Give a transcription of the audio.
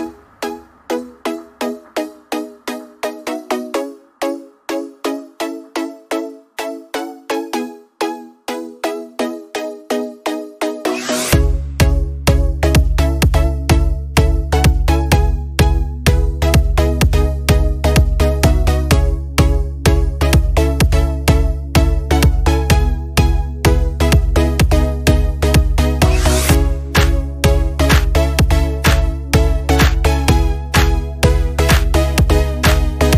(no speech)